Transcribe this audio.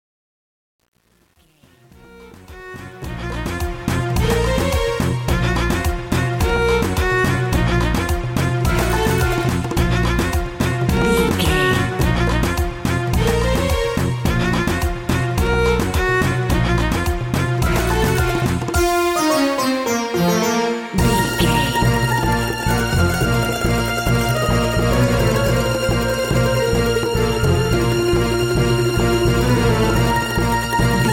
(no speech)